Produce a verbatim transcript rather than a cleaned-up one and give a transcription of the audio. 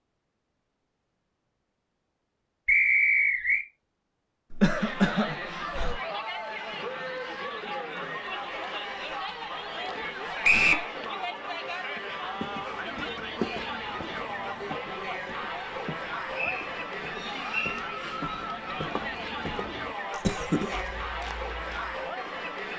(no speech)